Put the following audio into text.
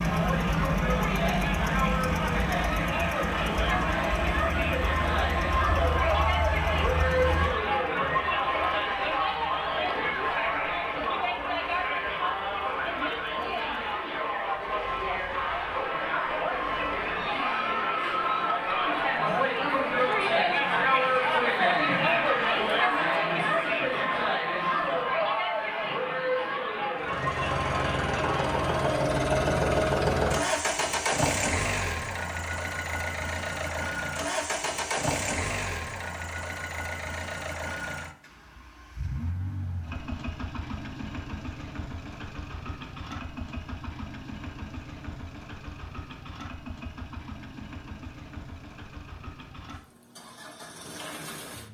(no speech)